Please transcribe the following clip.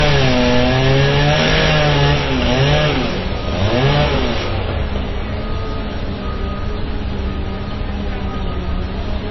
(no speech)